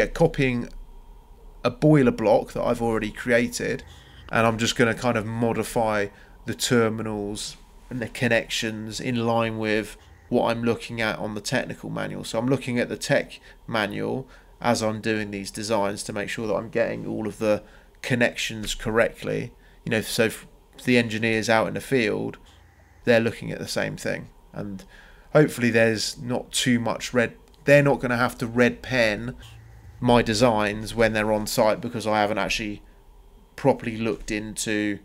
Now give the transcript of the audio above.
copying a boiler block that I've already created, and I'm just going to kind of modify the terminals and the connections in line with what I'm looking at on the technical manual. So I'm looking at the tech manual as I'm doing these designs to make sure that I'm getting all of the connections correctly. You know, so the engineers out in the field, they're looking at the same thing, and hopefully there's not too much they're not going to have to red pen my designs when they're on site, because I haven't actually properly looked into